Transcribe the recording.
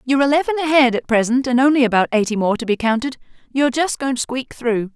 You're 11 ahead at present and only about 80 more to be counted. You're just going to squeak through.